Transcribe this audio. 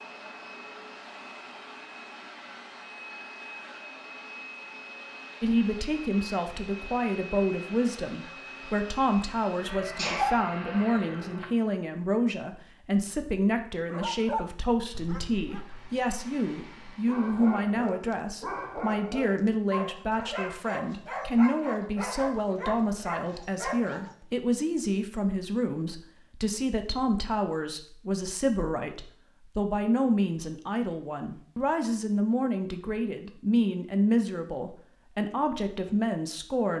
Did he betake himself to the quiet abode of wisdom, where Tom Towers was to be found mornings inhaling ambrosia and sipping nectar in the shape of toast and tea? Yes, you whom I now address, my dear middle-aged bachelor friend, can nowhere be so well domiciled as here. It was easy, from his rooms, to see that Tom Towers was a sybarite, though by no means an idle one. He rises in the morning degraded, mean, and miserable, an object of men's scorn